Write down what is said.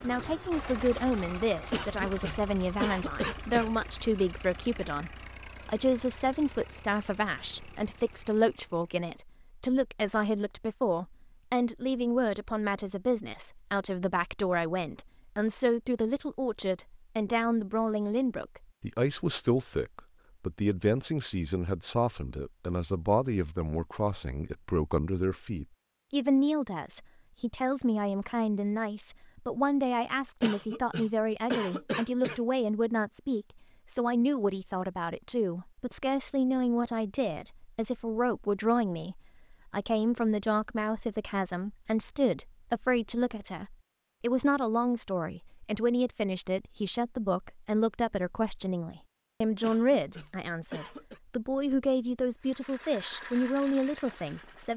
Now taking for good omen this, that I was a 7-year Valentine, though much too big for a Cupidon, I chose a 7-foot staff of ash, and fixed a loach fork in it, to look as I had looked before, and leaving word upon matters of business, out of the back door I went, and so through the little orchard, and down the brawling Lynn brook. The ice was still thick, but the advancing season had softened it, and as a body of them were crossing, it broke under their feet. Even Neil does. He tells me I am kind and nice, but one day I asked him if he thought me very ugly, and he looked away and would not speak, so I knew what he thought about it too. But scarcely knowing what I did, as if a rope were drawing me, I came from the dark mouth of the chasm, and stood, afraid to look at her. It was not a long story, and when he had finished it, he shut the book, and looked up at her questioningly. I am John Ridd, I answered, the boy who gave you those beautiful fish when you were only a little thing, 7